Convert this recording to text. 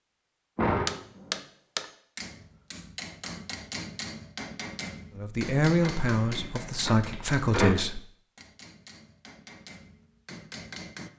Of the aerial powers of the psychic faculties.